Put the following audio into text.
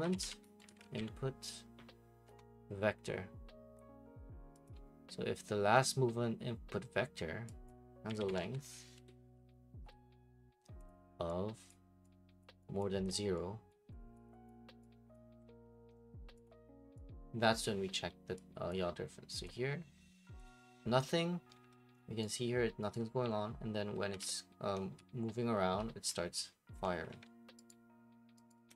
input vector. So if the last movement input vector has a length of more than 0, that's when we check the yaw difference. So here, nothing, you can see here nothing's going on, and then when it's moving around, it starts firing.